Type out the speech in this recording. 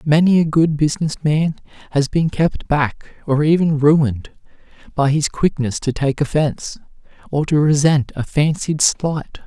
Many a good businessman has been kept back or even ruined by his quickness to take offense or to resent a fancied slight.